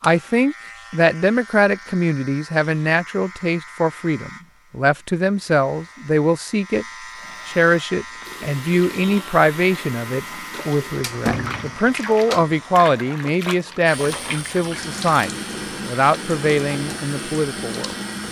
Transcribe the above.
I think that democratic communities have a natural taste for freedom. Left to themselves, they will seek it, cherish it, and view any privation of it with regret. The principle of equality may be established in civil society without prevailing in the political world.